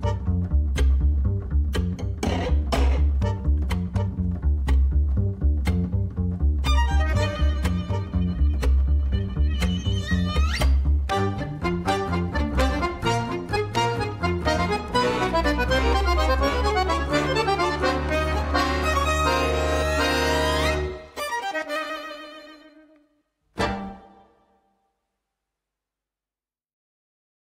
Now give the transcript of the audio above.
(no speech)